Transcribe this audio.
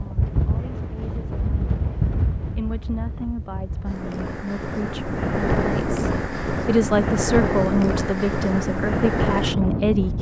All these phases of my life, in which nothing abides by me, no creature, no place. It is like the circle in which the victims of earthly passion eddy